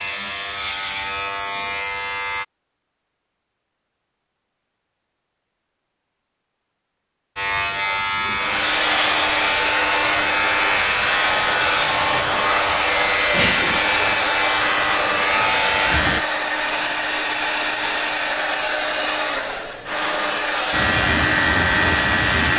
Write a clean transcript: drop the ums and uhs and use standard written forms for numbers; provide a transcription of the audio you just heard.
(no speech)